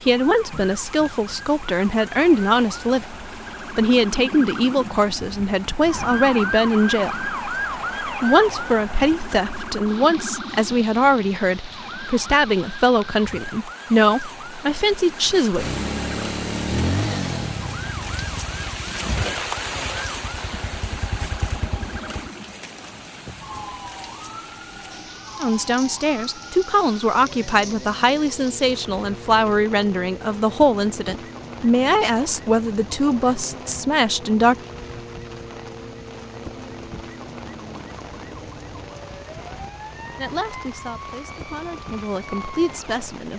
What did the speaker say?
He had once been a skillful sculptor and had earned an honest living, but he had taken to evil courses and had twice already been in jail. Once for a petty theft, and once, as we had already heard, for stabbing a fellow countryman. No, I fancy Chiswick. Downstairs, 2 columns were occupied with a highly sensational and flowery rendering of the whole incident. May I ask whether the 2 busts smashed in dark... At last we saw placed upon our table a complete specimen of